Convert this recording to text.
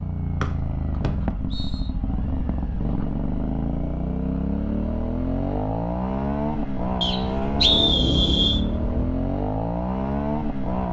(no speech)